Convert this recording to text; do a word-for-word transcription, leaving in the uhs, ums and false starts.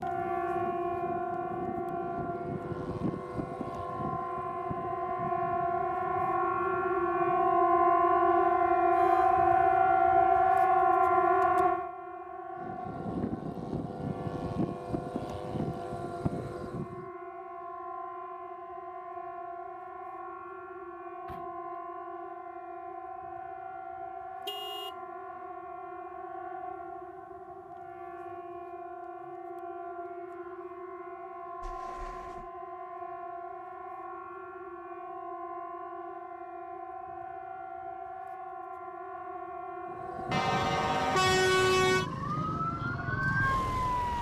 (no speech)